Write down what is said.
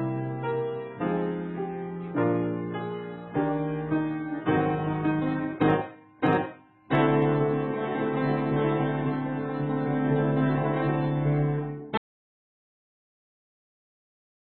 (no speech)